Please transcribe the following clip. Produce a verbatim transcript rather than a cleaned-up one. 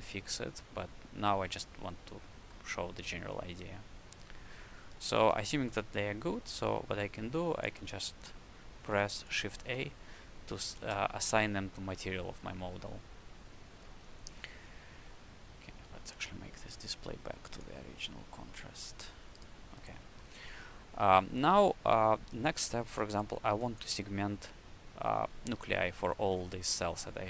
fix it, but now I just want to show the general idea. So assuming that they are good, so what I can do, I can just press Shift A to uh, assign them to material of my model. Okay, let's actually make this display back to the original contrast. Okay. Um, now, uh, next step, for example, I want to segment uh, nuclei for all these cells that I